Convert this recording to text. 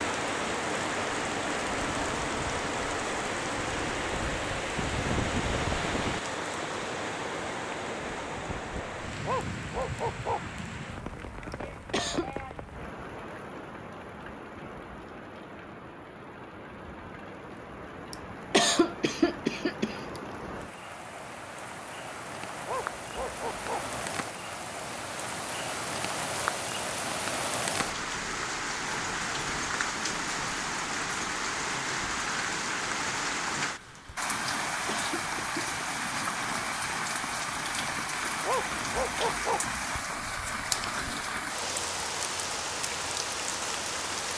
(no speech)